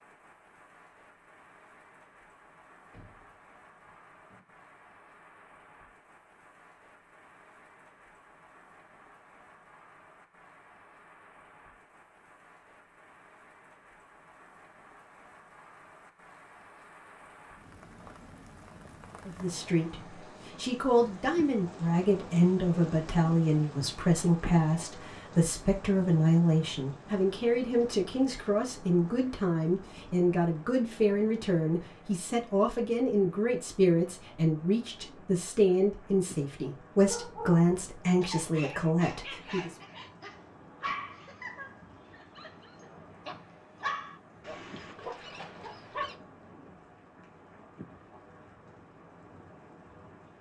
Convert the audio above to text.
The street she called Diamond. Ragged end of a battalion was pressing past, the specter of annihilation. Having carried him to King's Cross in good time and got a good fare in return, he set off again in great spirits and reached the stand in safety. West glanced anxiously at Colette, who was